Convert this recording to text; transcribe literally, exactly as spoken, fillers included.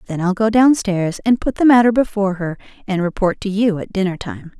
Then I'll go downstairs and put the matter before her and report to you at dinner time.